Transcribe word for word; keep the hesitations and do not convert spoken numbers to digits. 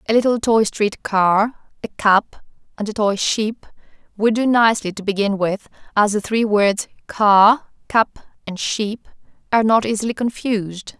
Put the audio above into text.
a little toy street car, a cup, and a toy sheep would do nicely to begin with, as the three words car, cup, and sheep are not easily confused.